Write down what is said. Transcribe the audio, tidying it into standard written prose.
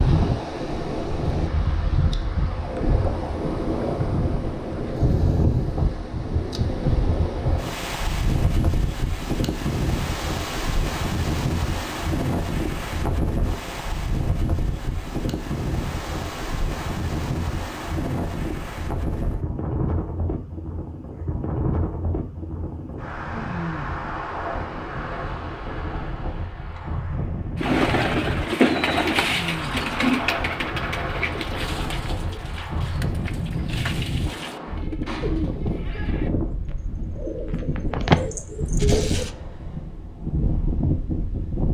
(no speech)